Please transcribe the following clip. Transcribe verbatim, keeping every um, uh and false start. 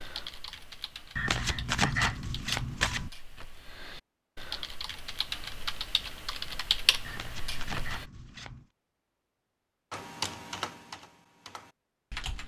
(no speech)